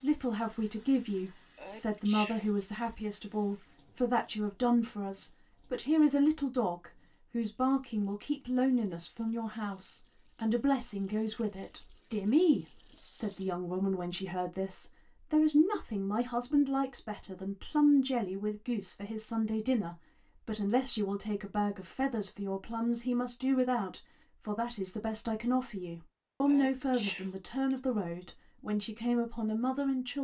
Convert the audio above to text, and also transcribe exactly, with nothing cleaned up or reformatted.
"Little have we to give you," said the mother, who was the happiest of all, "for that you have done for us; but here is a little dog, whose barking will keep loneliness from your house, and a blessing goes with it." "Dear me," said the young woman when she heard this, "there is nothing my husband likes better than plum jelly with goose for his Sunday dinner; but unless you will take a bag of feathers for your plums he must do without, for that is the best I can offer you." Gone no further than the turn of the road, when she came upon a mother and children